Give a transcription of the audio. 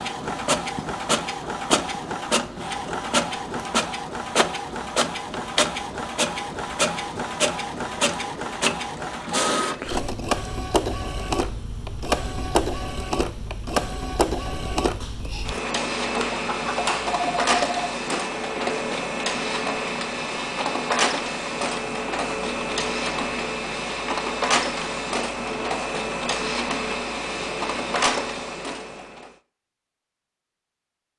(no speech)